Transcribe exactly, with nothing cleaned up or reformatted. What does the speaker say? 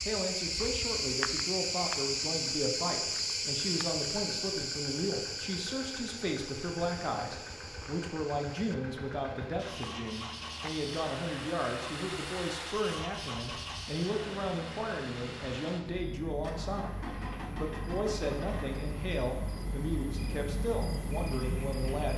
Hale answered so shortly that the girl thought there was going to be a fight, and she was on the point of slipping from the mule. She searched his face with her black eyes, which were like June's without the depth of June. When he had gone a hundred yards, he heard the boy spurring after him, and he looked around inquiringly as young Dave drew alongside. But the boy said nothing, and Hale, the muse, kept still, wondering when the lad